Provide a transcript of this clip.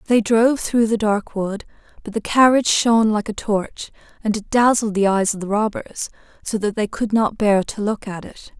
They drove through the dark wood, but the carriage shone like a torch, and it dazzled the eyes of the robbers, so that they could not bear to look at it.